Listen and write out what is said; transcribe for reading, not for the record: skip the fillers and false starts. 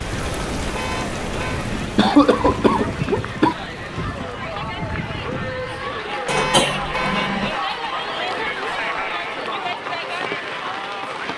(no speech)